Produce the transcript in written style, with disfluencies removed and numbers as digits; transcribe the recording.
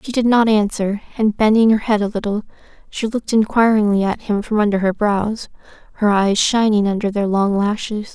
She did not answer, and bending her head a little, she looked inquiringly at him from under her brows, her eyes shining under their long lashes.